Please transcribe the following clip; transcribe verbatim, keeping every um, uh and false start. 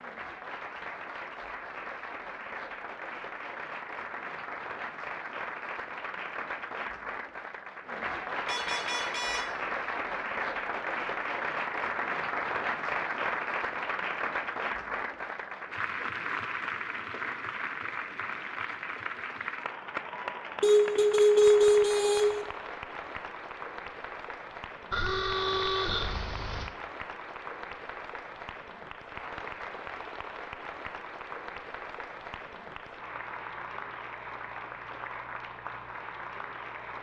(no speech)